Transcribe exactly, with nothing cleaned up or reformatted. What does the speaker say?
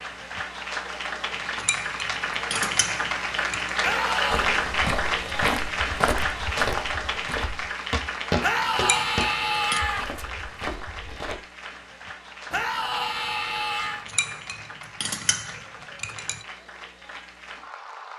(no speech)